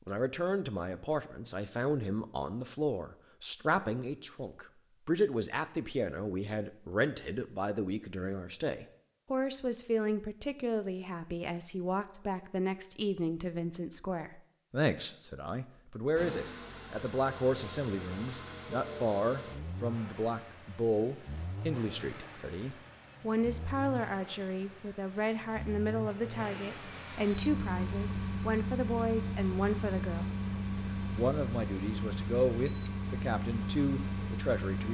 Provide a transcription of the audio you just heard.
When I returned to my apartments, I found him on the floor, strapping a trunk. Brigitte was at the piano we had rented by the week during our stay. Horace was feeling particularly happy as he walked back the next evening to Vincent Square. "Thanks," said I, "but where is it?" "At the Black Horse Assembly Rooms, not far from the Black Bull, Hindley Street," said he. "One is parlor archery, with a red heart in the middle of the target, and 2 prizes, one for the boys and one for the girls." One of my duties was to go with the captain to the treasury to